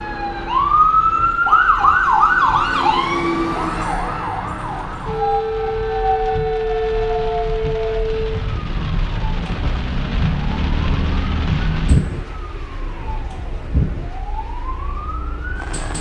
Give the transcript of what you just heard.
(no speech)